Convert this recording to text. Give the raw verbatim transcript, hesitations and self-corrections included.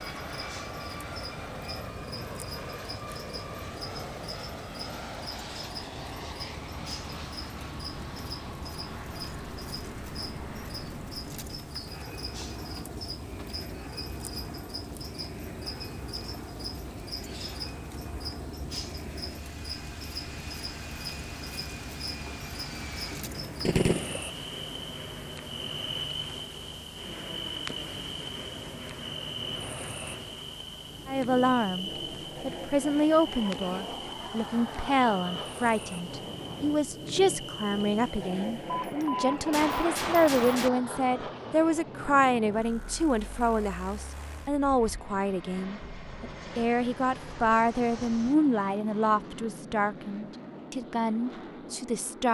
Of alarm, but presently opened the door, looking pale and frightened. He was just clambering up again when the gentleman put his head out of the window and said there was a crying and running to and fro in the house, and then all was quiet again. But ere he got farther, the moonlight in the loft was darkened. It had gone to the stars.